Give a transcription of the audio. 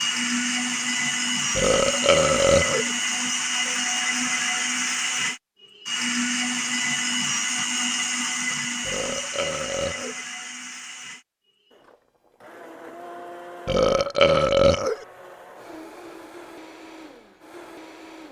(no speech)